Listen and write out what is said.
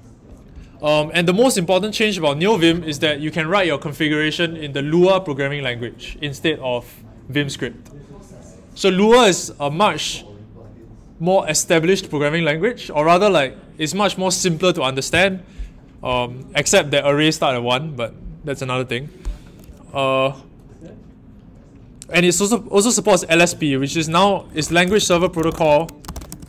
And the most important change about NeoVim is that you can write your configuration in the Lua programming language instead of VimScript. So Lua is a much more established programming language, or rather like it's much more simpler to understand, except that arrays start at 1, but that's another thing. And it also supports LSP, which is now its language server protocol